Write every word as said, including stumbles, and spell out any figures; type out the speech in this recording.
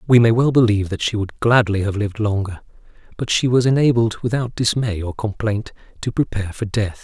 We may well believe that she would gladly have lived longer, but she was enabled without dismay or complaint to prepare for death.